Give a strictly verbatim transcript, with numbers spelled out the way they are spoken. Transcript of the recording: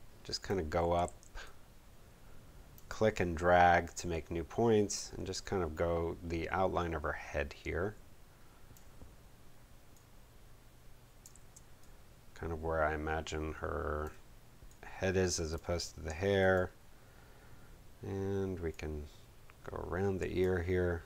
just kind of go up, click and drag to make new points, and just kind of go the outline of her head here. Kind of where I imagine her head is as opposed to the hair. And we can go around the ear here.